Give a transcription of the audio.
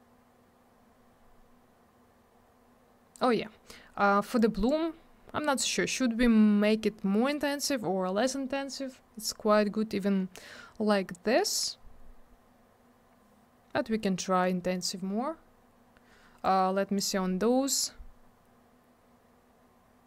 Oh yeah, for the bloom, I'm not sure. Should we make it more intensive or less intensive? It's quite good even like this. But we can try intensive more. Let me see on those.